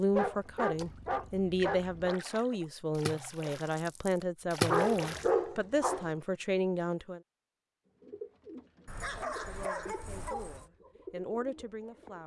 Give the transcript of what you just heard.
loom for cutting. Indeed, they have been so useful in this way that I have planted several more, but this time for trading down to an in order to bring the flower